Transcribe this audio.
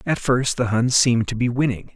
At first the Huns seemed to be winning.